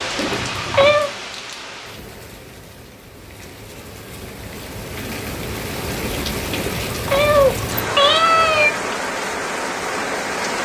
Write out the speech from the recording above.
(no speech)